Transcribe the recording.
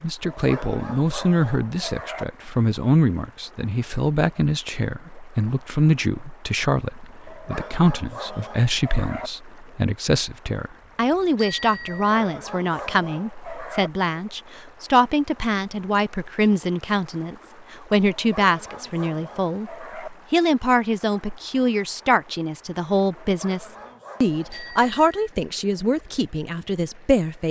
Mr. Claypole no sooner heard this extract from his own remarks than he fell back in his chair and looked from the Jew to Charlotte with a countenance of ashy paleness and excessive terror. "I only wish Dr. Rylance were not coming," said Blanche, stopping to pant and wipe her crimson countenance, when her 2 baskets were nearly full. "He'll impart his own peculiar starchiness to the whole business." "Indeed, I hardly think she is worth keeping after this barefaced